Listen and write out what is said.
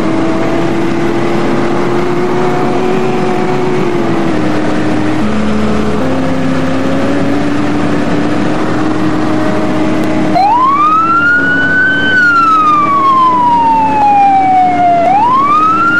(no speech)